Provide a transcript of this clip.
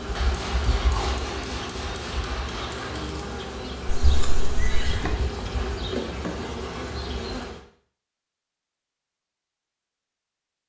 (no speech)